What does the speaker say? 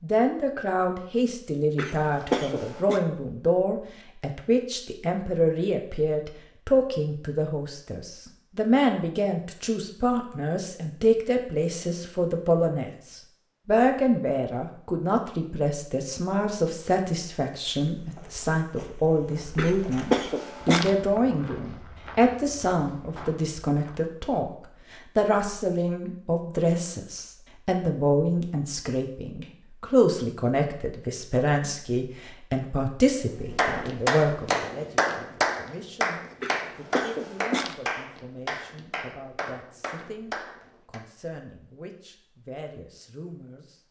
Then the crowd hastily retired from the drawing-room door, at which the emperor reappeared, talking to the hostess. The men began to choose partners and take their places for the polonaise. Berg and Vera could not repress their smiles of satisfaction at the sight of all this movement in their drawing-room, at the sound of the disconnected talk, the rustling of dresses, and the bowing and scraping. Closely connected with Speransky and participating in the work of the Legislative Commission, to give reliable information about that sitting, concerning which various rumors